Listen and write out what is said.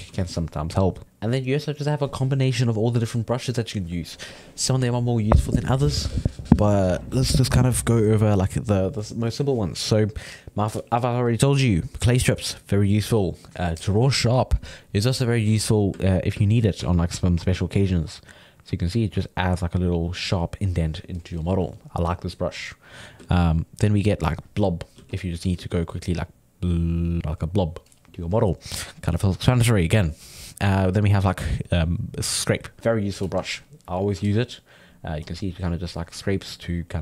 can sometimes help. And then you also just have a combination of all the different brushes that you can use. Some of them are more useful than others, but let's just kind of go over like the most simple ones. So I've already told you, clay strips, very useful. Draw sharp is also very useful if you need it on like some special occasions. So you can see it just adds like a little sharp indent into your model. I like this brush. Then we get like blob, if you just need to go quickly like a blob to your model, kind of self-explanatory again. Then we have like scrape, very useful brush. I always use it. You can see it kind of just like scrapes to kind